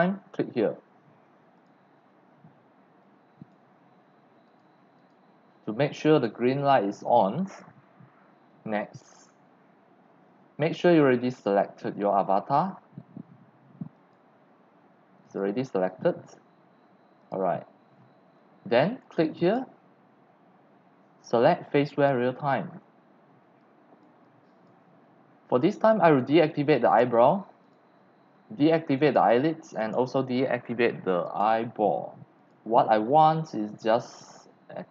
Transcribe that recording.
click here. To make sure the green light is on, next, make sure you already selected your avatar. It's already selected. Alright. Then click here. Select Faceware Real Time. For this time, I will deactivate the eyebrow, deactivate the eyelids, and also deactivate the eyeball. What I want is just